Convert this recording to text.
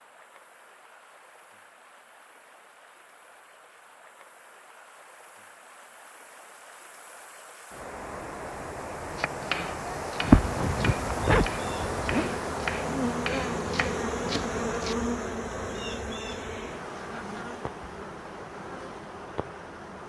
(no speech)